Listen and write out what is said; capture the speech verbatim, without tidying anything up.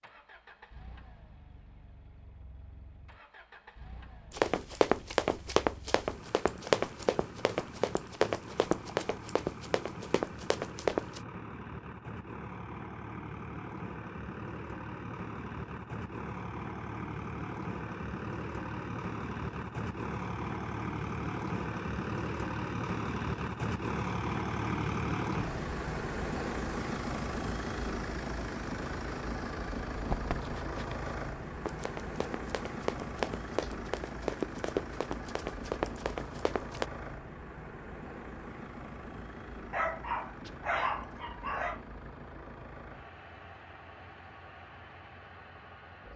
(no speech)